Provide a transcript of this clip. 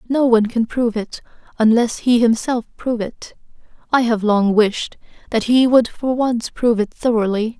No one can prove it, unless he himself prove it. I have long wished that he would for once prove it thoroughly.